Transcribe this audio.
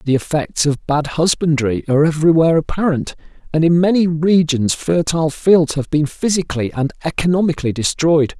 The effects of bad husbandry are everywhere apparent, and in many regions fertile fields have been physically and economically destroyed.